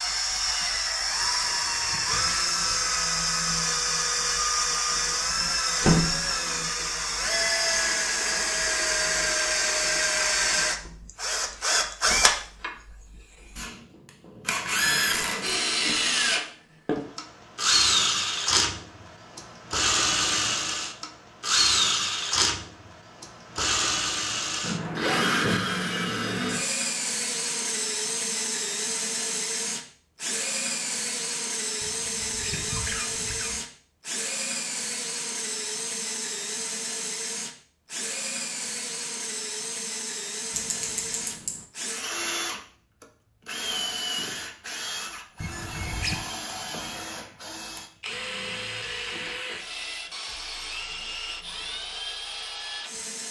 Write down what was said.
(no speech)